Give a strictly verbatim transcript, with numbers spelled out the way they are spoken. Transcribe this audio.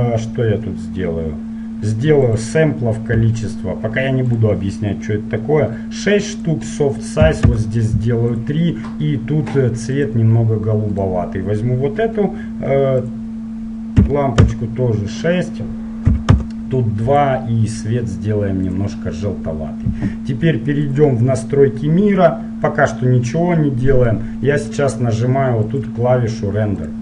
Что я тут сделаю? Сделаю сэмплов количество. Пока я не буду объяснять, что это такое. шесть штук soft size. Вот здесь сделаю три. И тут цвет немного голубоватый. Возьму вот эту э, лампочку, тоже шесть. Тут два. И свет сделаем немножко желтоватый. Теперь перейдем в настройки мира. Пока что ничего не делаем. Я сейчас нажимаю вот тут клавишу Render.